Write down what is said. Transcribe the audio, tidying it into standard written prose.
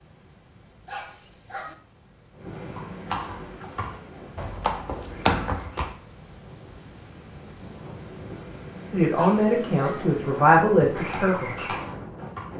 It on that account to its revival-istic purpose.